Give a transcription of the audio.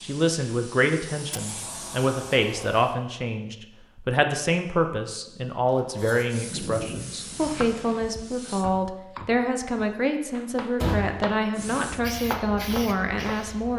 She listened with great attention and with a face that often changed, but had the same purpose in all its varying expressions. O faithfulness recalled, there has come a great sense of regret that I have not trusted God more and asked more